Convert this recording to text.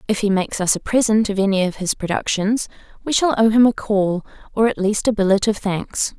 If he makes us a present of any of his productions, we shall owe him a call, or at least a billet of thanks.